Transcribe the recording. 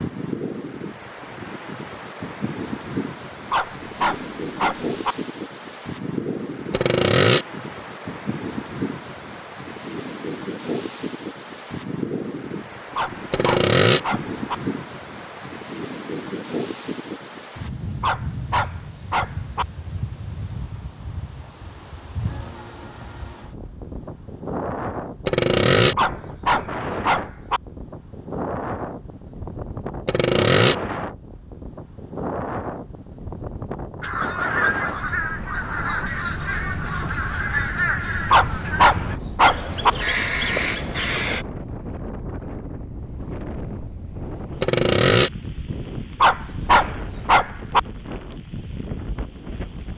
(no speech)